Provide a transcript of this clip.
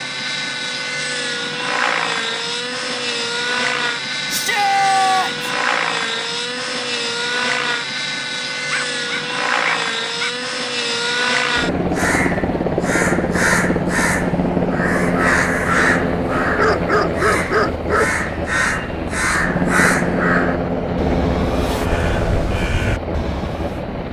(no speech)